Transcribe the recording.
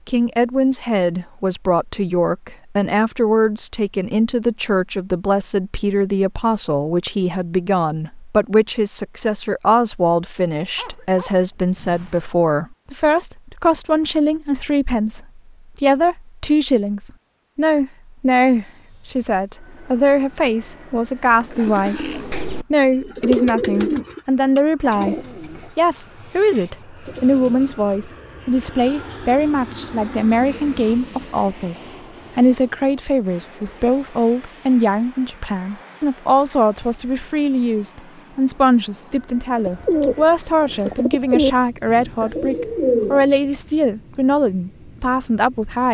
King Edwin's head was brought to York, and afterwards taken into the church of the blessed Peter the Apostle, which he had begun, but which his successor Oswald finished, as has been said before. The first cost 1 shilling and 3 pence, the other 2 shillings. "No, no," she said, although her face was a ghastly white. "No, it is nothing." And then the reply, "Yes, who is it?" in a woman's voice. It is played very much like the American game of authors, and is a great favorite with both old and young in Japan. And of all sorts was to be freely used, and sponges dipped in tallow. Worse torture than giving a shark a red-hot brick, or a lady's steel crinoline fastened up with hide.